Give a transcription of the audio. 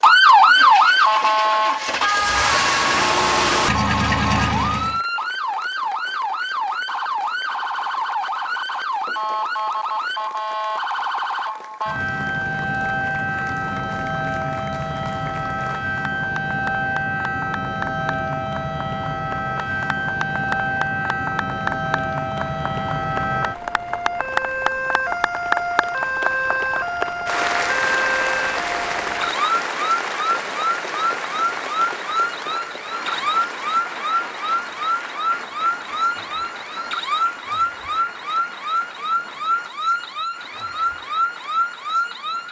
(no speech)